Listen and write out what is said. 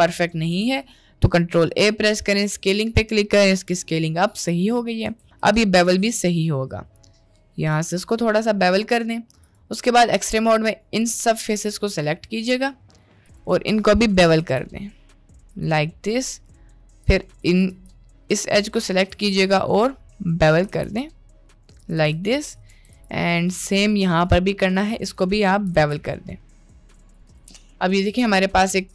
Perfect नहीं है तो कंट्रोल A प्रेस करें, स्केलिंग पे क्लिक करें, इसकी स्केलिंग अब सही हो गई है। अब ये बेवल भी सही होगा। यहाँ से इसको थोड़ा सा बेवल कर दें। उसके बाद एक्सरे मोड में इन सब फेसेस को सेलेक्ट कीजिएगा और इनको भी बेवल कर दें लाइक दिस। फिर इस एज को सेलेक्ट कीजिएगा और बेवल कर दें लाइक दिस। एंड सेम यहाँ पर भी करना है, इसको भी आप बेवल कर दें। अब ये देखिए हमारे पास एक